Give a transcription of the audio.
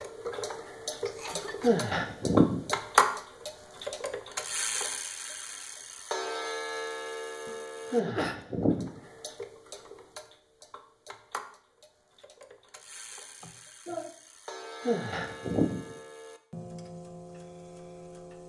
(no speech)